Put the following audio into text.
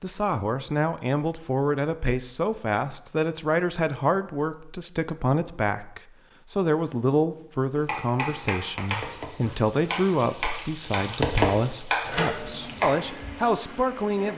The Sawhorse now ambled forward at a pace so fast that its riders had hard work to stick upon its back, so there was little further conversation until they drew up beside the palace steps. How sparkling it